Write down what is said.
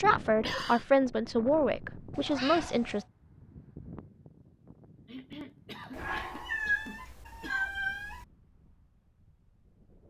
Stratford, our friends went to Warwick, which is most interesting.